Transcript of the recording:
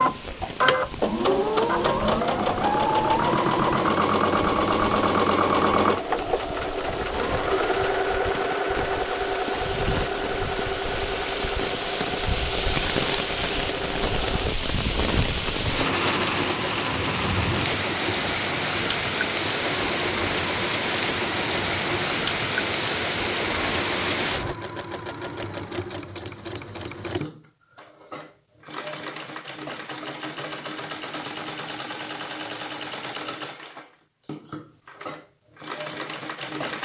(no speech)